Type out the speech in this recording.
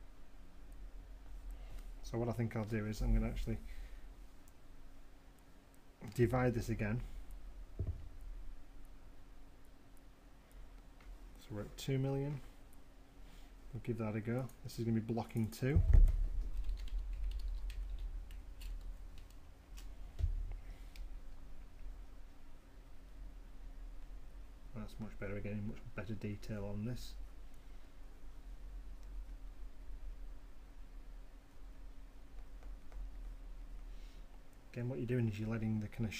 So what I think I'll do is I'm going to actually divide this again. So we're at 2 million. We'll give that a go. This is going to be blocking 2. That's much better, again, much better detail on this. Again, what you're doing is you're letting the kind of